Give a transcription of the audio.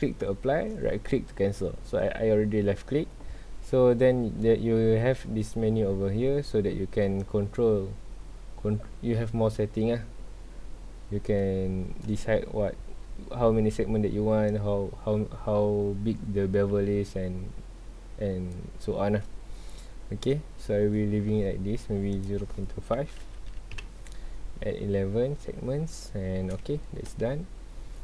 click to apply, right click to cancel. So I already left click. So then you have this menu over here so that you can control. You have more setting. You can decide how many segment that you want, how big the bevel is, and so on. Okay, so I will be leaving it like this, maybe 0.25 at 11 segments, and okay, that's done.